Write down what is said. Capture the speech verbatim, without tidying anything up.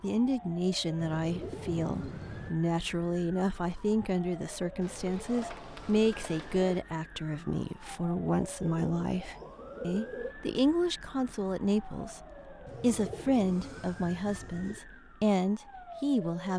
The indignation that I feel, naturally enough, I think, under the circumstances, makes a good actor of me for once in my life. Eh? The English consul at Naples is a friend of my husband's, and he will have